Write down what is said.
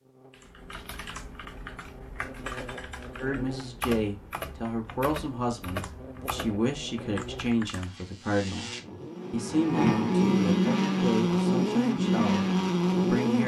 Heard Mrs. J tell her quarrelsome husband that she wished she could exchange him for the Cardinal. He seemed to think that every day the sunshine shower would bring